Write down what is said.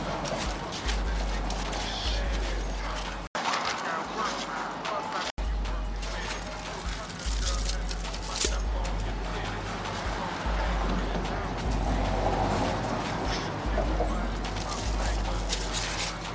(no speech)